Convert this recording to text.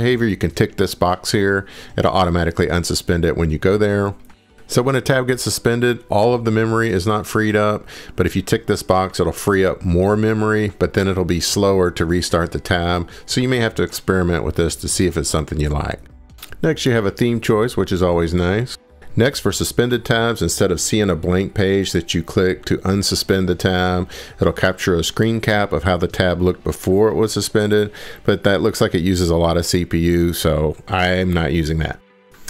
behavior, you can tick this box here. It'll automatically unsuspend it when you go there. So when a tab gets suspended, all of the memory is not freed up, but if you tick this box, it'll free up more memory, but then it'll be slower to restart the tab. So you may have to experiment with this to see if it's something you like. Next, you have a theme choice, which is always nice. Next, for suspended tabs, instead of seeing a blank page that you click to unsuspend the tab, it'll capture a screen cap of how the tab looked before it was suspended, but that looks like it uses a lot of CPU, so I'm not using that.